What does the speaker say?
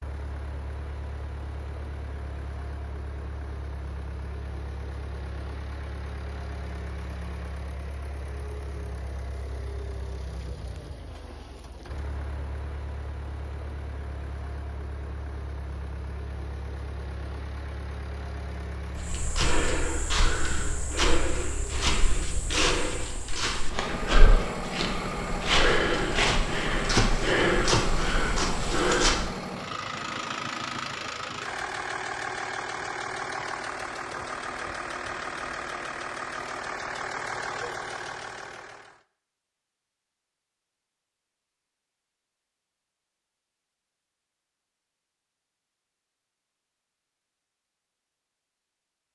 (no speech)